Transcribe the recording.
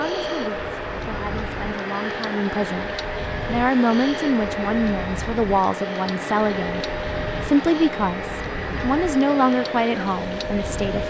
Charm is released after having spent a long time in prison. There are moments in which one yearns for the walls of one's cell again, simply because one is no longer quite at home in a state of